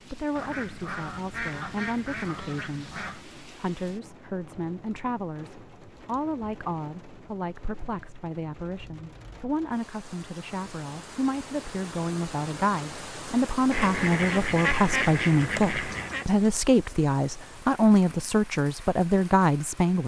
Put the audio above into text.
but there were others who saw elsewhere and on different occasions. Hunters, herdsmen, and travelers, all alike awed, alike perplexed by the apparition. The one unaccustomed to the chaparral, who might have appeared going without a guide, and upon a path never before passed by human foot, had escaped the eyes not only of the searchers but of their guide Spangler.